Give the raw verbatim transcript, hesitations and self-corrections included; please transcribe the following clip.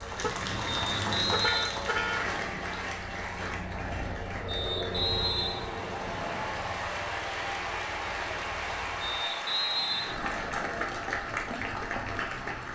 (no speech)